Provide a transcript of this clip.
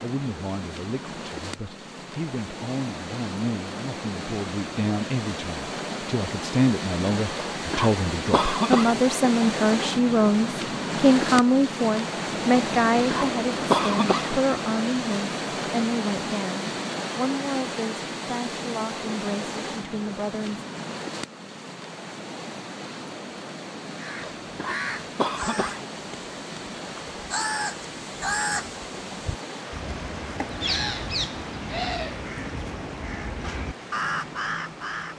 I wouldn't have minded a lick or two, but he went on and on me, knocking the poor brute down every time, till I could stand it no longer. I told him to drop. Her mother summoned her. She rose, came calmly forth, met Guy at the head of the stairs, put her arm in his, and they went down. One more of those fast locked embraces between the brother and sister.